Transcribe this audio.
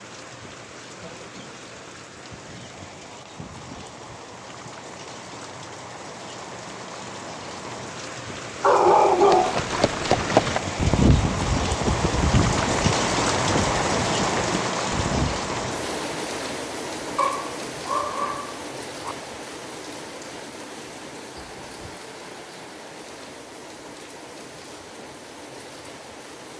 (no speech)